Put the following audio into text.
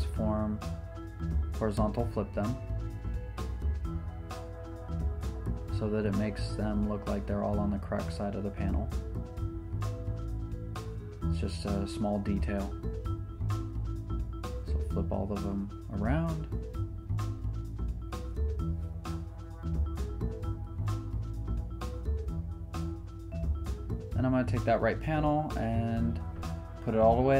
form horizontal flip them so that it makes them look like they're all on the correct side of the panel. It's just a small detail. So flip all of them around. And I'm going to take that right panel and put it all the way